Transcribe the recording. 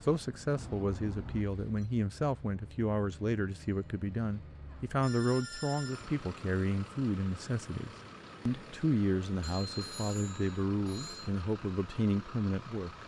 So successful was his appeal that when he himself went a few hours later to see what could be done, he found the road thronged with people carrying food and necessities. He spent 2 years in the house of Father de Bérulle in the hope of obtaining permanent work.